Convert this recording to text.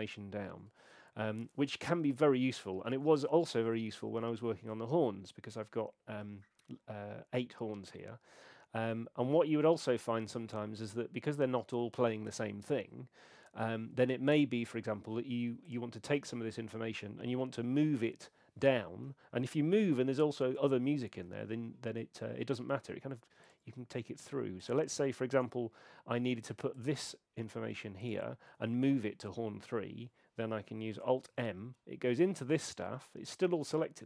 down, which can be very useful. And it was also very useful when I was working on the horns, because I've got 8 horns here. And what you would also find sometimes is that because they're not all playing the same thing, then it may be, for example, that you want to take some of this information and you want to move it down. And if you move and there's also other music in there, then it doesn't matter. It kind of, you can take it through. So let's say, for example, I needed to put this information here and move it to horn 3. Then I can use Alt-M. It goes into this staff. It's still all selected